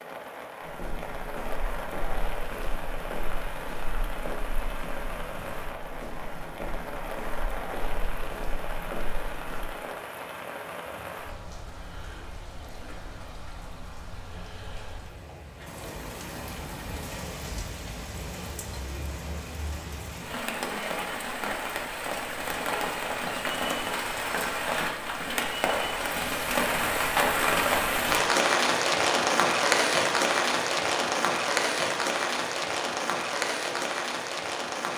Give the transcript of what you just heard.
(no speech)